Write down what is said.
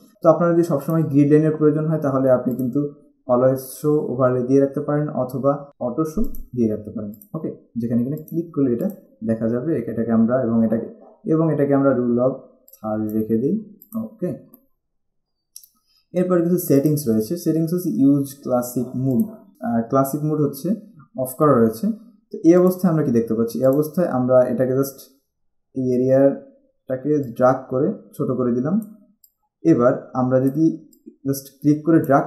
তো আপনার যদি সবসময় গ্রিড লাইনের প্রয়োজন হয় তাহলে আপনি কিন্তু অলওয়েজ শো ওভারলে দিয়ে রাখতে পারেন অথবা অটো শো দিয়ে রাখতে পারেন। ওকে, যেখানে এখানে ক্লিক করলে এটা দেখা যাবে। এটাকে আমরা এটাকে আমরা রুল অফ থার্ড রেখে দিই। ওকে, এরপর কিছু সেটিংস রয়েছে। সেটিংস হচ্ছে use classic mood. Classic mood হচ্ছে অফ করা রয়েছে। তো এই অবস্থায় আমরা কি দেখতে পাচ্ছি, এই অবস্থায় আমরা এটাকে জাস্ট এই এরিয়াটাকে ড্রাগ করে ছোট করে দিলাম। এবার আমরা যদি জাস্ট ক্লিক করে ড্রাগ